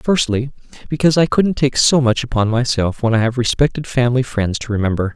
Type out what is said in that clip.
Firstly, because I couldn't take so much upon myself when I have respected family friends to remember.